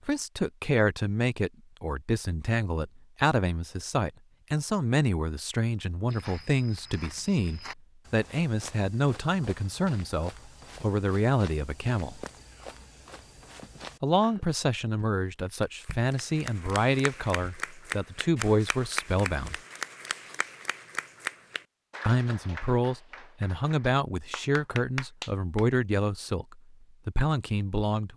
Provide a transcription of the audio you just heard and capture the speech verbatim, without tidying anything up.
Chris took care to make it, or disentangle it, out of Amos's sight, and so many were the strange and wonderful things to be seen that Amos had no time to concern himself over the reality of a camel. A long procession emerged of such fantasy and variety of color that the two boys were spellbound. Diamonds and pearls, and hung about with sheer curtains of embroidered yellow silk. The palanquin belonged